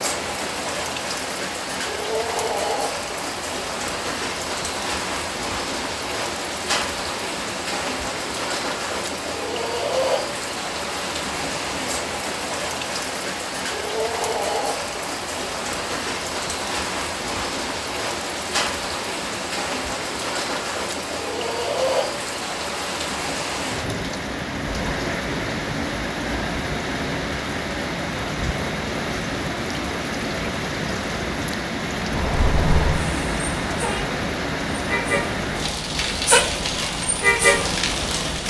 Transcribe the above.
(no speech)